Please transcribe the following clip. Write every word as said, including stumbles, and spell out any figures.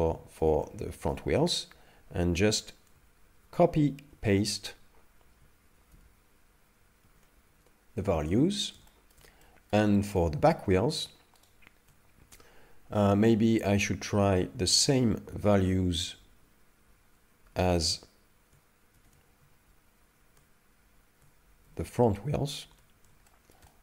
for, for the front wheels, and just copy paste the values. And for the back wheels, uh, maybe I should try the same values as the front wheels.